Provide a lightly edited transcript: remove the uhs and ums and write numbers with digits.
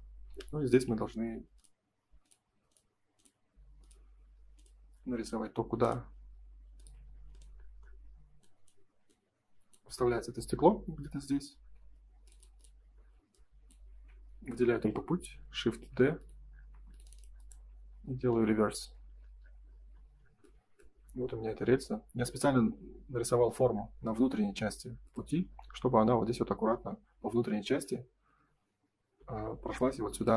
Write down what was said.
Ну и здесь мы должны нарисовать то, куда вставляется это стекло, где-то здесь. Выделяю только путь, Shift-D, и делаю реверс. Вот у меня эта рельса. Я специально нарисовал форму на внутренней части пути, чтобы она вот здесь вот аккуратно по внутренней части прошлась и вот сюда